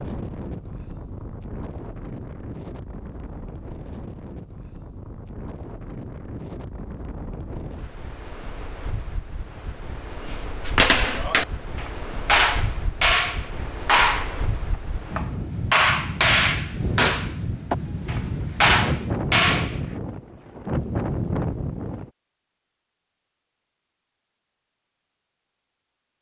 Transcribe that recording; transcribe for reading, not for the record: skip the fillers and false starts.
(no speech)